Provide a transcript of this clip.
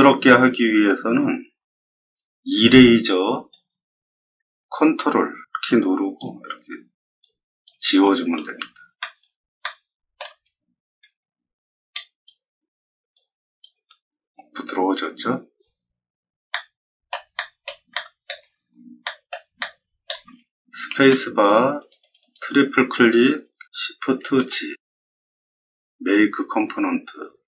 자연스럽게 하기 위해서는 이레이저 컨트롤 키 누르고 이렇게 지워주면 됩니다. 부드러워졌죠? 스페이스바, 트리플 클릭, 시프트 G, 메이크 컴포넌트